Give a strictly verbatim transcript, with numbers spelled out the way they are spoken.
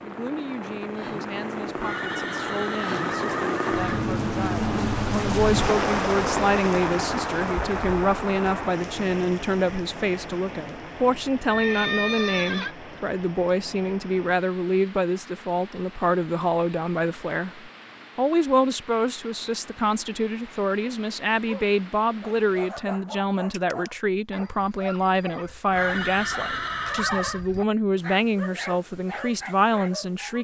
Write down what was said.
Gloomy Eugene, with his hands in his pockets, had strolled in, insisting that the dagger broke his eyes. When the boy spoke these words slightingly of his sister, he took him roughly enough by the chin and turned up his face to look at it. "Fortune-telling not know the name," cried the boy, seeming to be rather relieved by this default on the part of the hollow down by the flare. Always well disposed to assist the constituted authorities, Miss Abby bade Bob Gliddery attend the gentleman to that retreat, and promptly enliven it with fire and gaslight. The consciousness of the woman who was banging herself with increased violence and shrieking